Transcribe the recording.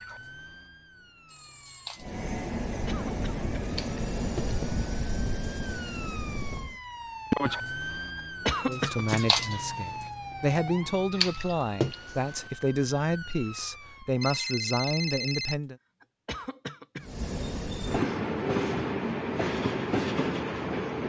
To manage an escape. They had been told in reply that if they desired peace, they must resign their independence.